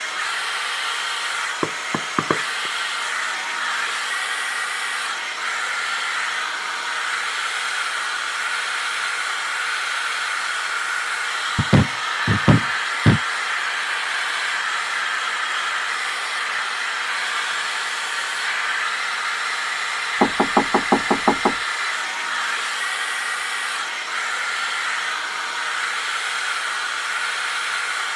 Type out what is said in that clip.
(no speech)